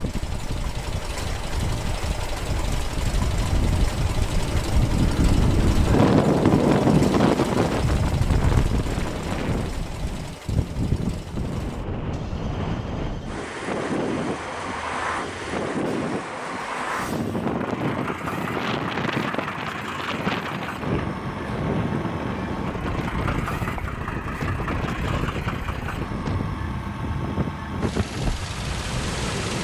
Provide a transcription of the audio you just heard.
(no speech)